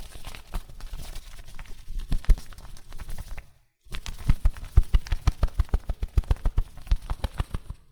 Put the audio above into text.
(no speech)